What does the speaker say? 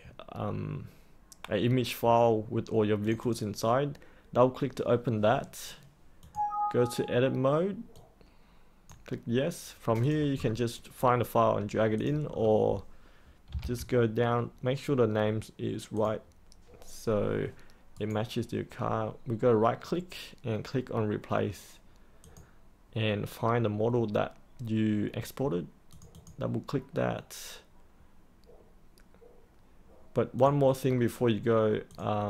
an image file with all your vehicles inside. Double click to open that. Go to edit mode. Click yes. From here you can just find a file and drag it in, or just go down. Make sure the name is right so it matches your car. We go right click and click on replace and find the model that you exported. Double click that. But one more thing before you go,